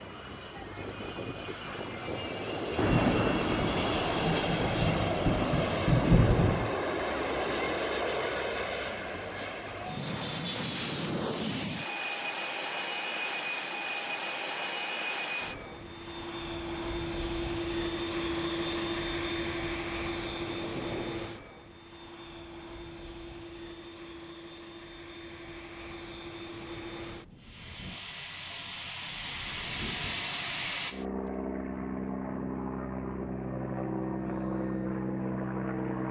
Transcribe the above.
(no speech)